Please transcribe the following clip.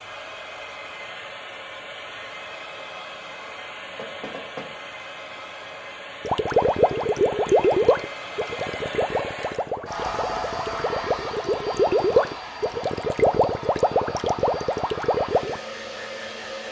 (no speech)